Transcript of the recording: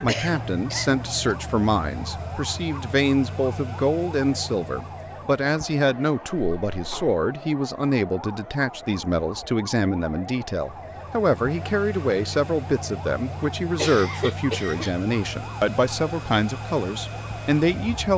My captain, sent to search for mines, perceived veins both of gold and silver, but as he had no tool but his sword, he was unable to detach these metals to examine them in detail. However, he carried away several bits of them, which he reserved for future examination, by several kinds of colors, and they each held